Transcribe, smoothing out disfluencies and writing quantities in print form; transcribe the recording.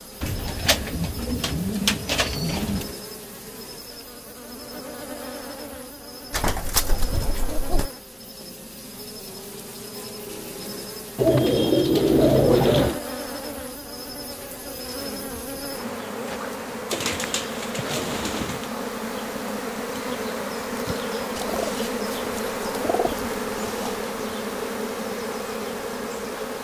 (no speech)